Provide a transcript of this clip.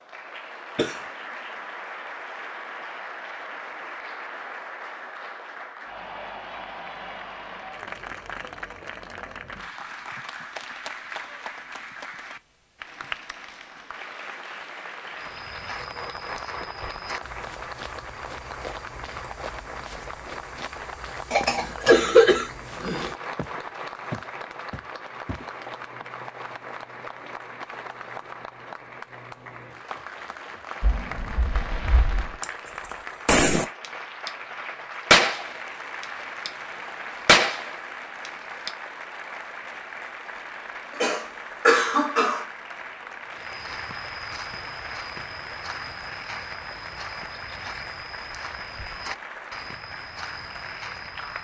(no speech)